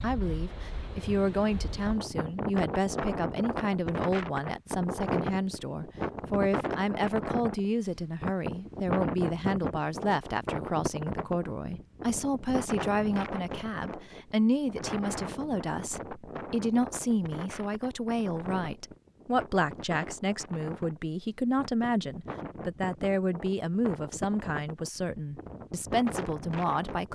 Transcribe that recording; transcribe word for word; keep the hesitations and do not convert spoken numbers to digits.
I believe, if you are going to town soon, you had best pick up any kind of an old one at some second-hand store, for if I'm ever called to use it in a hurry, there won't be the handlebars left after crossing the corduroy. I saw Percy driving up in a cab, and knew that he must have followed us. He did not see me, so I got away all right. What Black Jack's next move would be he could not imagine, but that there would be a move of some kind was certain. Dispensable to Maud by